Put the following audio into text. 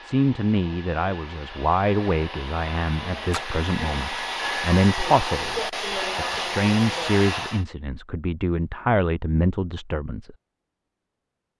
It seemed to me that I was as wide awake as I am at this present moment, and impossible that the strange series of incidents could be due entirely to mental disturbances.